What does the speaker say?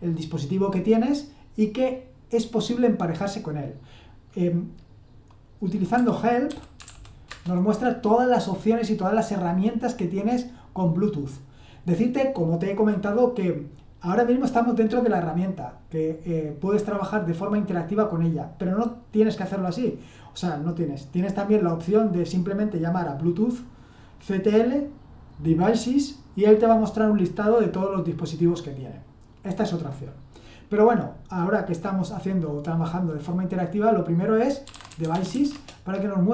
el dispositivo que tienes y que es posible emparejarse con él. Utilizando Help nos muestra todas las opciones y todas las herramientas que tienes con Bluetooth. Decirte, como te he comentado, que ahora mismo estamos dentro de la herramienta, que puedes trabajar de forma interactiva con ella, pero no tienes que hacerlo así. O sea, no tienes. Tienes también la opción de simplemente llamar a Bluetooth, CTL, Devices, y él te va a mostrar un listado de todos los dispositivos que tiene. Esta es otra opción. Pero bueno, ahora que estamos trabajando de forma interactiva, lo primero es Devices, para que nos muestre